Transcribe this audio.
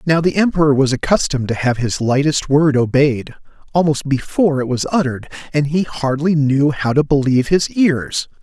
Now the emperor was accustomed to have his lightest word obeyed, almost before it was uttered, and he hardly knew how to believe his ears.